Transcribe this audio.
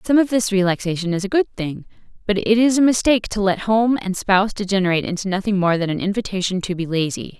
Some of this relaxation is a good thing, but it is a mistake to let home and spouse degenerate into nothing more than an invitation to be lazy.